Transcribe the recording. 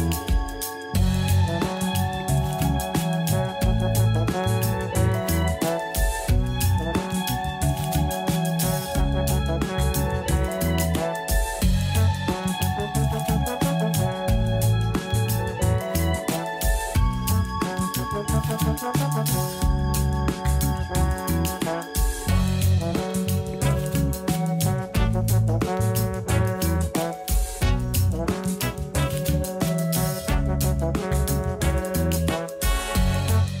(no speech)